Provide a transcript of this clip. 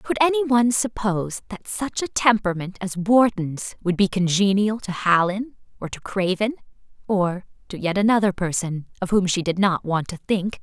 Could anyone suppose that such a temperament as Wharton's would be congenial to Hallin, or to Craven, or to yet another person of whom she did not want to think?